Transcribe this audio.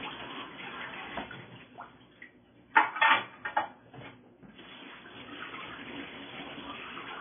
(no speech)